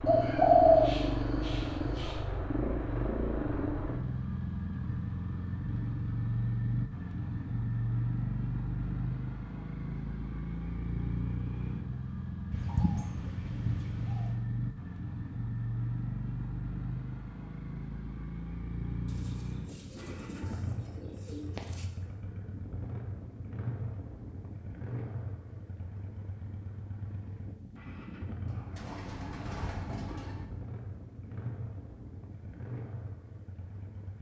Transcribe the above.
(no speech)